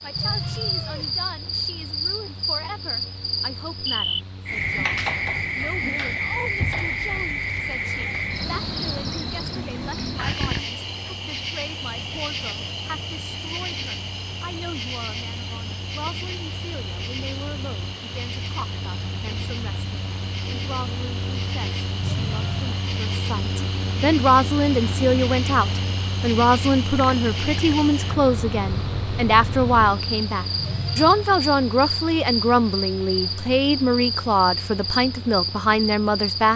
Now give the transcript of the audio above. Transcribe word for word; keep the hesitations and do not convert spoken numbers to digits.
My child Chi is undone. She is ruined forever. I hope, madam, said Jones. No villain. Oh, Mister Jones, said she. That villain who yesterday left my lodgings hath betrayed my poor girl, hath destroyed her. I know you are a man of honor. Rosalind and Celia, when they were alone, began to talk about their handsome rescuer, and Rosalind confessed that she loved him at first sight. Then Rosalind and Celia went out, and Rosalind put on her pretty woman's clothes again, and after a while came back. Jean Valjean gruffly and grumblingly paid Marie Claude for the pint of milk behind their mother's back,